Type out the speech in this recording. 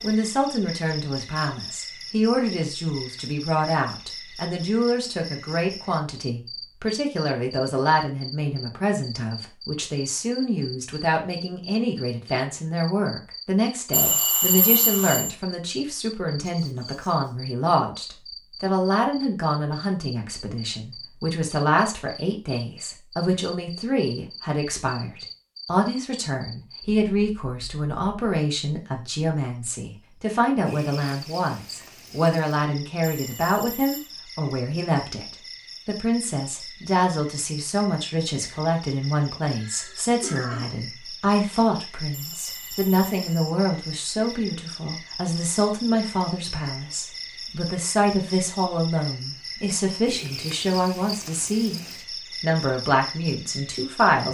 When the Sultan returned to his palace, he ordered his jewels to be brought out, and the jewelers took a great quantity, particularly those Aladdin had made him a present of, which they soon used without making any great advance in their work. The next day, the magician learnt from the chief superintendent of the Khan where he lodged that Aladdin had gone on a hunting expedition, which was to last for 8 days, of which only 3 had expired. On his return, he had recourse to an operation of geomancy to find out where the lamp was, whether Aladdin carried it about with him or where he left it. The princess, dazzled to see so much riches collected in one place, said to Aladdin, "I thought, Prince, that nothing in the world was so beautiful as the Sultan my father's palace, but the sight of this hall alone is sufficient to show I was deceived." A number of black mutes and 2 files